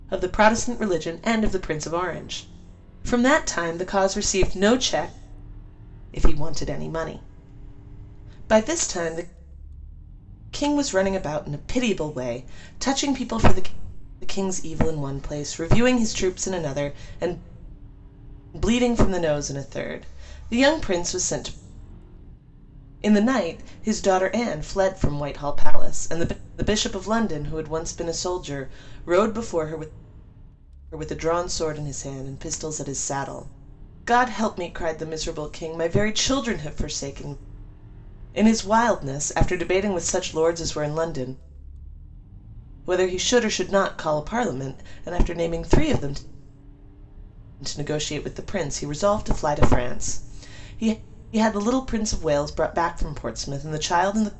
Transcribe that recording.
of the Protestant religion and of the Prince of Orange. From that time the cause received no check if he wanted any money. By this time the King was running about in a pitiable way, touching people for the King's evil in one place, reviewing his troops in another, and bleeding from the nose in a third. The young Prince was sent to In the night his daughter Anne fled from Whitehall Palace, and the Bishop of London, who had once been a soldier, rode before her with a drawn sword in his hand and pistols at his saddle. "God help me!" cried the miserable King. "My very children have forsaken me." In his wildness, after debating with such lords as were in London whether he should or should not call a Parliament, and after naming 3 of them to negotiate with the Prince, he resolved to fly to France. He had the little Prince of Wales brought back from Portsmouth, and the child and the